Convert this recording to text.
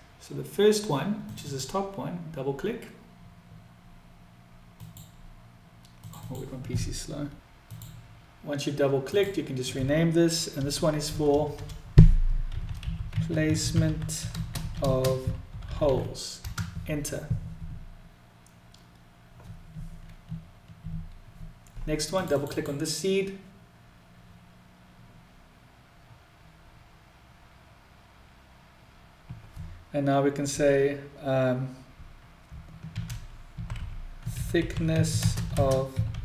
So the first one, which is this top one, double click. Oh, my PC is slow. Once you've double clicked, you can just rename this, and this one is for placement of holes. Enter. Next one, double click on this seed. And now we can say thickness of